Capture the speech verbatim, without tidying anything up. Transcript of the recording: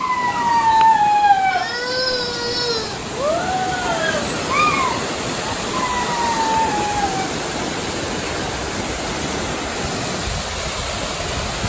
(no speech)